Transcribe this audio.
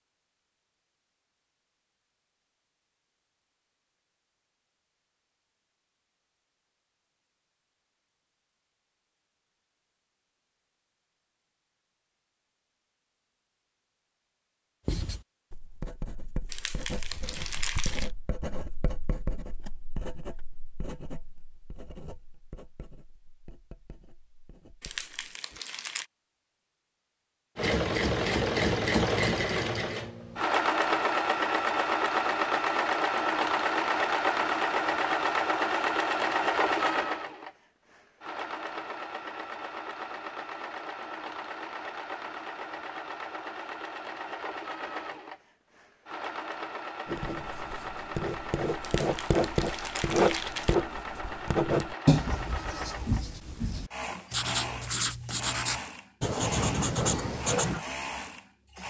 (no speech)